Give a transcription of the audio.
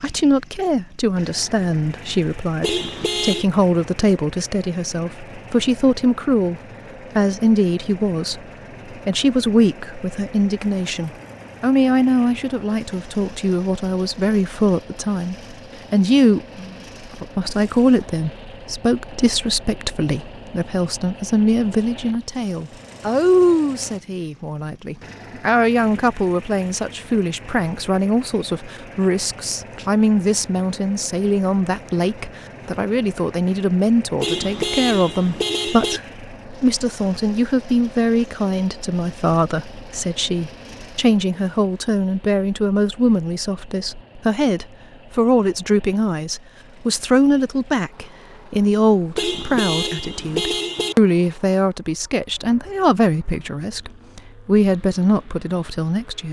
"I do not care to understand," she replied, taking hold of the table to steady herself, for she thought him cruel, as indeed he was, and she was weak with her indignation. "Only I know I should have liked to have talked to you of what I was very full at the time, and you, what must I call it then, spoke disrespectfully of Helston as a mere village in a tale." "Oh," said he, more lightly, "our young couple were playing such foolish pranks, running all sorts of risks, climbing this mountain, sailing on that lake, that I really thought they needed a mentor to take care of them." "But, Mr. Thornton, you have been very kind to my father," said she, changing her whole tone and bearing to a most womanly softness. Her head, for all its drooping eyes, was thrown a little back, in the old, proud attitude. "Truly, if they are to be sketched, and they are very picturesque, we had better not put it off till next year."